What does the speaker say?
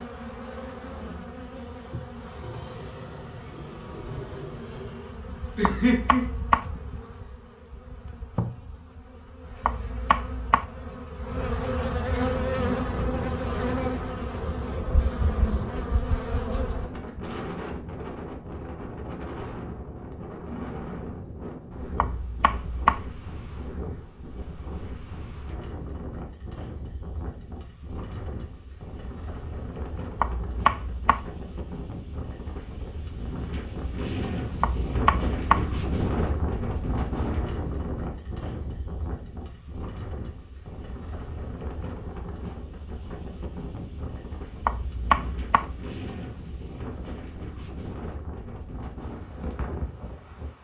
(no speech)